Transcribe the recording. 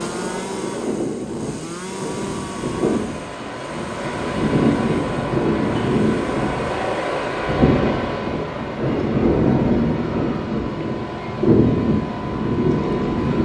(no speech)